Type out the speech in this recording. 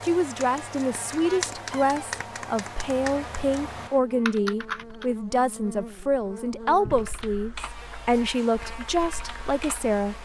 She was dressed in the sweetest dress of pale pink organdy with dozens of frills and elbow sleeves, and she looked just like a seraph.